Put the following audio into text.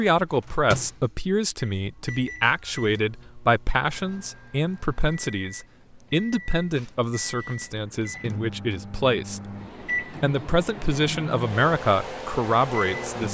periodical press appears to me to be actuated by passions and propensities independent of the circumstances in which it is placed, and the present position of America corroborates this